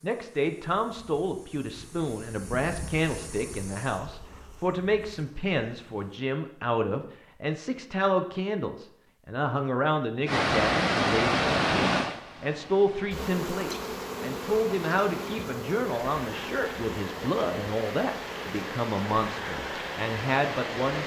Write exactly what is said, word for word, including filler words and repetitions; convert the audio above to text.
Next day, Tom stole a pewter spoon and a brass candlestick in the house for to make some pens for Jim out of, and six tallow candles. And I hung around the nigger cabin and stole three tin plates, and told him how to keep a journal on the shirt with his blood and all that, to become a monster, and had but one